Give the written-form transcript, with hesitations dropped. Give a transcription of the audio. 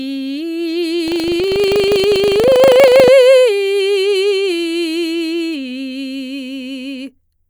(no speech)